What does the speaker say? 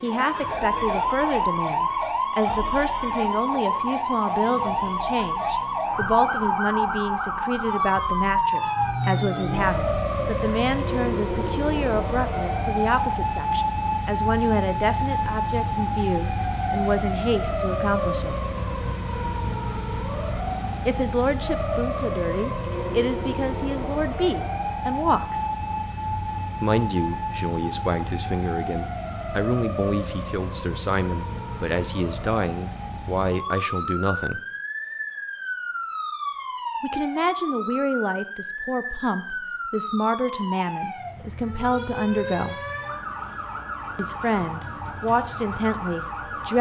He half expected a further demand, as the purse contained only a few small bills and some change, the bulk of his money being secreted about the mattress, as was his habit. But the man turned with peculiar abruptness to the opposite section, as one who had a definite object in view and was in haste to accomplish it. If his lordship's boots are dirty, it is because he is Lord B and walks. Mind you, Julius wagged his finger again, I really believe he killed Sir Simon, but as he is dying, why, I shall do nothing. We can imagine the weary life this poor Pump, this martyr to Mammon, is compelled to undergo. His friend watched intently,